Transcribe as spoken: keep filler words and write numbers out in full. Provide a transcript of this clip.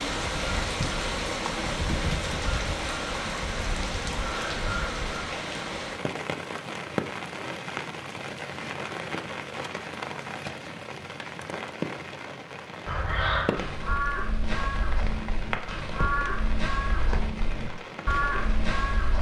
(no speech)